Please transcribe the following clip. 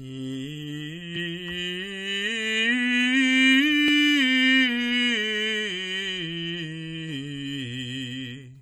(no speech)